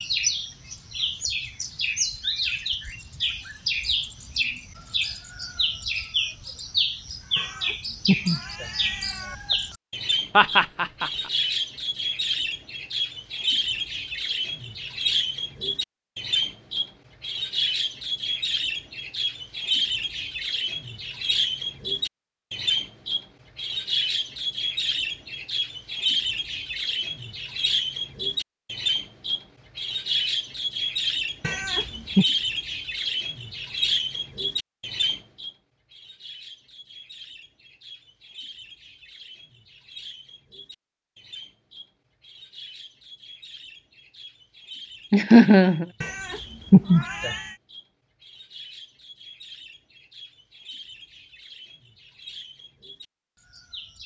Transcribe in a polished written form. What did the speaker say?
(no speech)